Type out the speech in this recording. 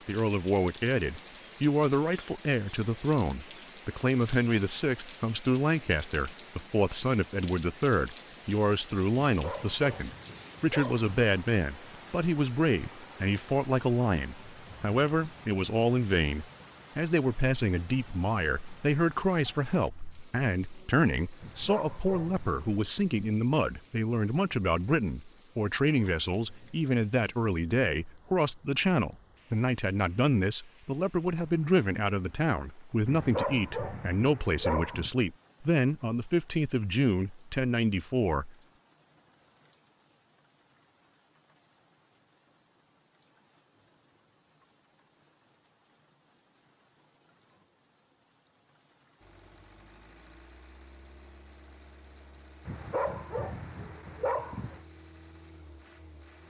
The Earl of Warwick added, "You are the rightful heir to the throne. The claim of Henry VI comes through Lancaster, the 4th son of Edward III, yours through Lionel II. Richard was a bad man, but he was brave, and he fought like a lion." However, it was all in vain. As they were passing a deep mire, they heard cries for help, and, turning, saw a poor leper who was sinking in the mud. They learned much about Britain, for trading vessels, even at that early day, crossed the Channel. The knights had not done this, the leper would have been driven out of the town, with nothing to eat, and no place in which to sleep. Then, on the 15th of June, 1094,